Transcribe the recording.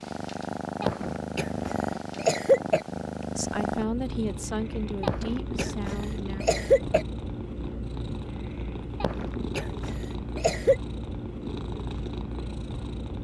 I found that he had sunk into a deep, sound nap.